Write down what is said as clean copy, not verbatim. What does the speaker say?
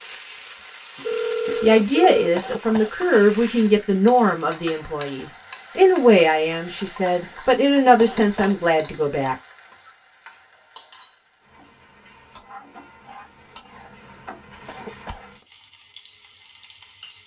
The idea is that from the curve we can get the norm of the employee. In a way I am, she said, but in another sense I'm glad to go back.